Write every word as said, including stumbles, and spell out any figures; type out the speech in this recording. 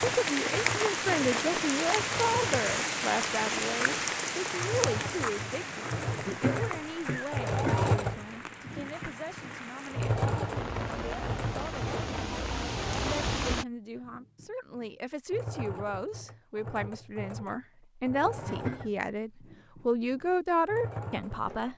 Look at the Asian friend addressing you as father, laughed Adelaide. It's really too ridiculous. Is there any way, she returned, in their possession to nominate a child whom they can call their own, and then forbid him to do harm? Certainly, if it suits you, Rose, replied Mister Dinsmore. And Elsie, he added, will you go, daughter? And papa,